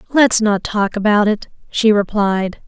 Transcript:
"Let's not talk about it," she replied.